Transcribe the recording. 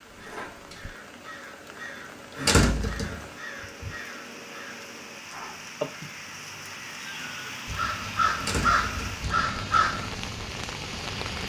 (no speech)